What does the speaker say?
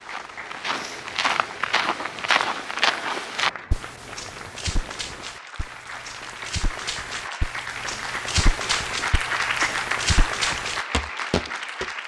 (no speech)